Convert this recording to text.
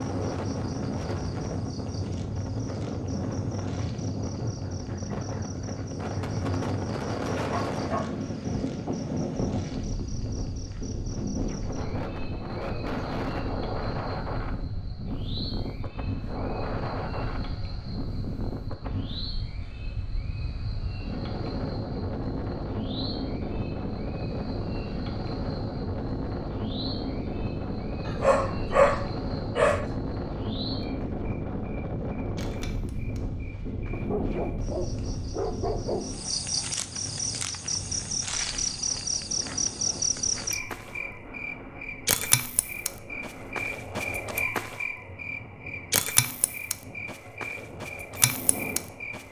(no speech)